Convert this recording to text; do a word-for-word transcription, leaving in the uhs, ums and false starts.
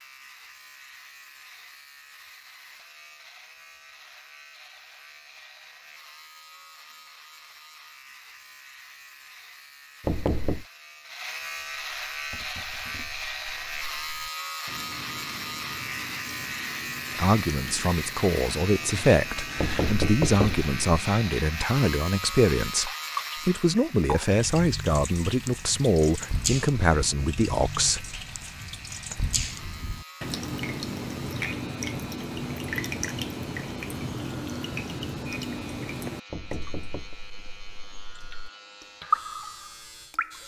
Arguments from its cause or its effect, and these arguments are founded entirely on experience. It was normally a fair-sized garden, but it looked small in comparison with the ox.